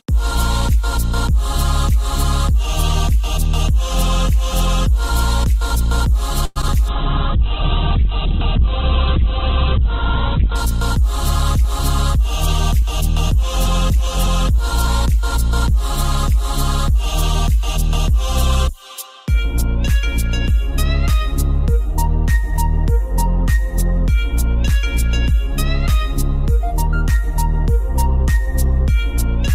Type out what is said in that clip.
(no speech)